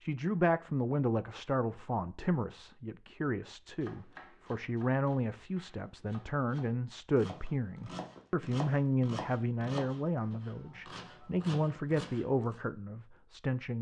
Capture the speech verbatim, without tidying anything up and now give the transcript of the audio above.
She drew back from the window like a startled fawn, timorous, yet curious too, for she ran only a few steps, then turned and stood peering. Perfume, hanging in the heavy night air, lay on the village, making one forget the over-curtain of stenching